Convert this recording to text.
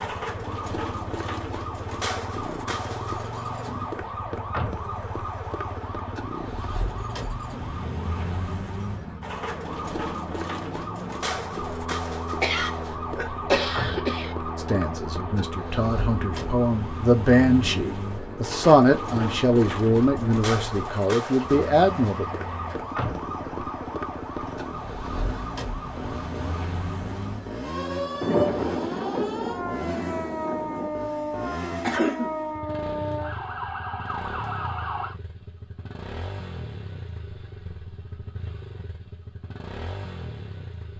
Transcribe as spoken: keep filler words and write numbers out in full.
Stanzas of Mister Todd Hunter's poem, The Banshee. A sonnet on Shelley's room at University College would be admirable.